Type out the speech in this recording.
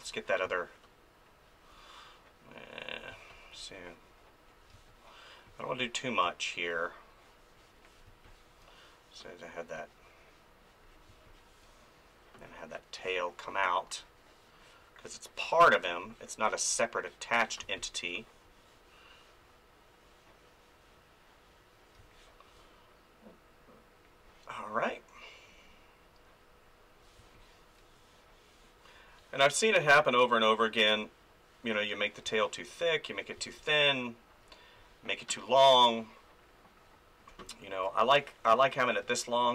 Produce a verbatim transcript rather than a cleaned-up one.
Let's get that other. Uh, see, I don't want to do too much here. So I had that, and I had that tail come out because it's part of him. It's not a separate attached entity. All right. And I've seen it happen over and over again. You know, you make the tail too thick, you make it too thin, make it too long. You know, I like I like having it this long